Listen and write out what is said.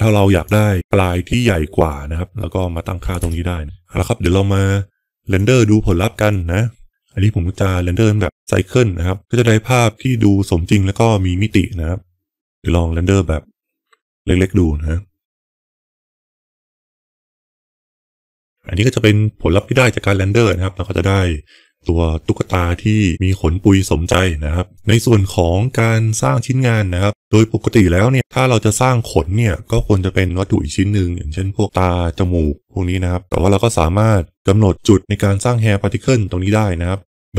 ถ้าเราอยากได้ปลายที่ใหญ่กว่านะครับแล้วก็มาตั้งค่าตรงนี้ได้แล้วครับเดี๋ยวเรามาเรนเดอร์ดูผลลัพธ์กันนะอันนี้ผมจะเรนเดอร์แบบไซเคิลนะครับก็จะได้ภาพที่ดูสมจริงแล้วก็มีมิตินะครับเดี๋ยวลองเรนเดอร์แบบเล็กๆดูนะอันนี้ก็จะเป็นผลลัพธ์ที่ได้จากการเรนเดอร์นะครับเราก็จะได้ตัวตุ๊กตาที่มีขนปุยสมใจนะครับในส่วนของการสร้างชิ้นงานนะครับโดยปกติแล้วเนี่ยถ้าเราจะสร้างขนเนี่ยก็ควรจะเป็นวัตถุอีกชิ้นหนึ่งอย่างเช่นพวกตาจมูกพวกนี้นะครับแต่ว่าเราก็สามารถกำหนดจุดในการสร้าง hair particle ตรงนี้ได้นะครับโด